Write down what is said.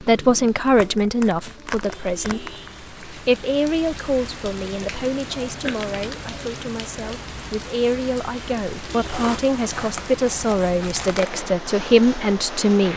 That was encouragement enough for the present. If Ariel calls for me in the pony chase tomorrow, I thought to myself, with Ariel I go. But parting has cost bitter sorrow, Mr. Dexter, to him and to me.